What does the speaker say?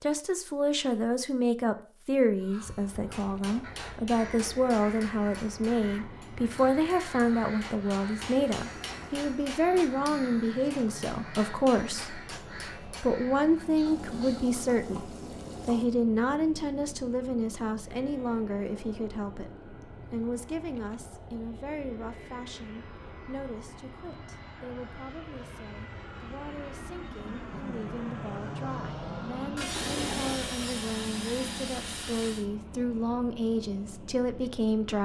Just as foolish are those who make up theories, as they call them, about this world and how it was made, before they have found out what the world is made of. He would be very wrong in behaving so, of course. But one thing would be certain, that he did not intend us to live in his house any longer if he could help it, and was giving us, in a very rough fashion, notice to quit. They would probably say, the water is sinking and leaving the ball dry. Man's empire underground raised it up slowly through long ages till it became dry.